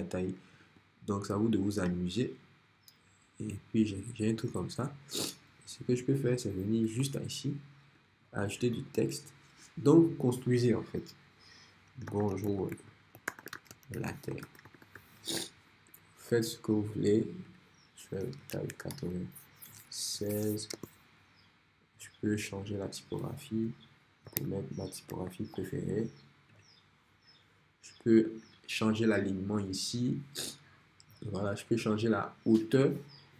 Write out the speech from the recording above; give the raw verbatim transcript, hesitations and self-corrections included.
taille. Donc c'est à vous de vous amuser. Et puis j'ai un truc comme ça. Ce que je peux faire, c'est venir juste ici, ajouter du texte. Donc construisez en fait. Bonjour la Terre. Faites ce que vous voulez. Je vais taille quatre-vingt-seize. Je peux changer la typographie. Je peux mettre ma typographie préférée. Je peux changer l'alignement ici. Voilà, je peux changer la hauteur